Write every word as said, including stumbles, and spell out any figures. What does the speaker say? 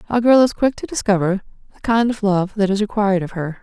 Our girl is quick to discover the kind of love that is required of her.